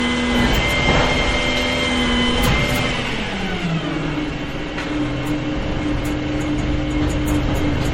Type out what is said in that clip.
(no speech)